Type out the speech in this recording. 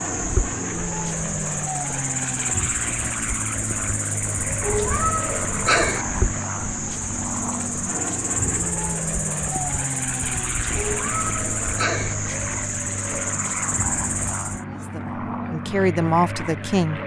And carried them off to the king.